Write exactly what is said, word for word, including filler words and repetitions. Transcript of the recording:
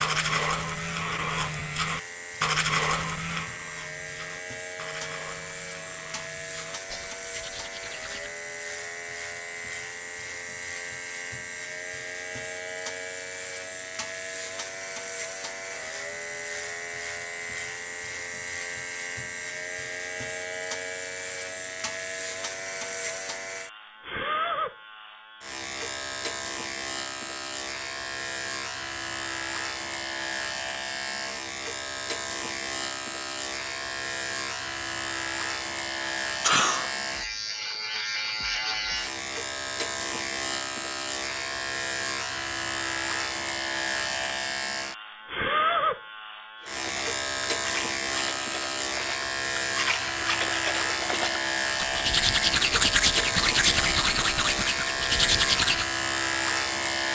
(no speech)